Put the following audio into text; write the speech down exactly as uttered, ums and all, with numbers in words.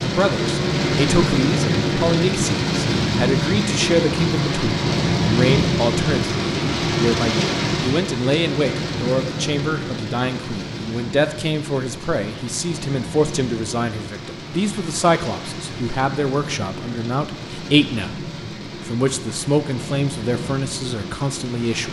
brothers, Eteocles and Polynices, had agreed to share the kingdom between them and reign alternately year by year. He went and lay in wait at the door of the chamber of the dying queen, and when death came for his prey, he seized him and forced him to resign his victim. These were the Cyclopses, who had their workshop under Mount Aetna, from which the smoke and flames of their furnaces are constantly issuing.